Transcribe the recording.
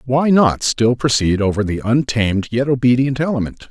Why not still proceed over the untamed yet obedient element?